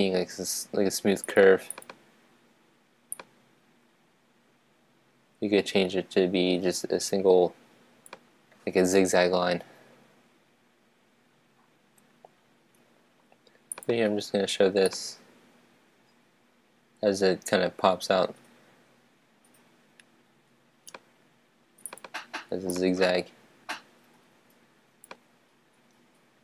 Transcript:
like this, like a smooth curve. You could change it to be just a single, like a zigzag line. But here I'm just going to show this as it kind of pops out as a zigzag.